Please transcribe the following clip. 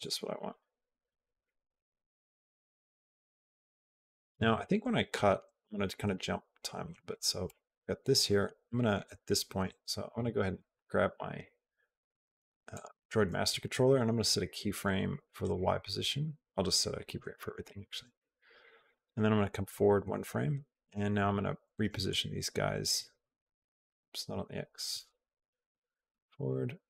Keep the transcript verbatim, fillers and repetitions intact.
just what I want. Now, I think when I cut, I'm going to kind of jump time a little bit. So I've got this here. I'm going to, at this point, so I'm going to go ahead and grab my uh, Droid Master Controller, and I'm going to set a keyframe for the Y position. I'll just set a keyframe for everything, actually. And then I'm going to come forward one frame. And now I'm going to reposition these guys. It's not on the X. Forward.